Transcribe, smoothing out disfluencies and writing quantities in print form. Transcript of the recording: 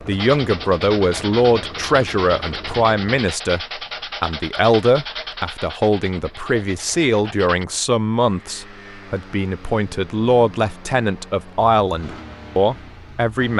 The younger brother was Lord Treasurer and Prime Minister, and the elder, after holding the Privy Seal during some months, had been appointed Lord Lieutenant of Ireland, or every